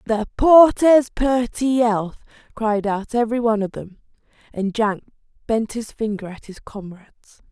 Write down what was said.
"The porter's purty elf!" cried out every one of them, and Jack bent his finger at his comrades.